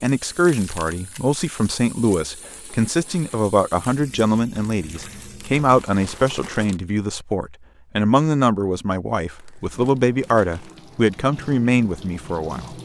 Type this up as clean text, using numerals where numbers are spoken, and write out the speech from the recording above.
An excursion party, mostly from St. Louis, consisting of about 100 gentlemen and ladies, came out on a special train to view the sport, and among the number was my wife, with little baby Arda, who had come to remain with me for a while.